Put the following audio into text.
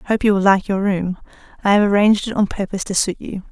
Hope you will like your room. I have arranged it on purpose to suit you.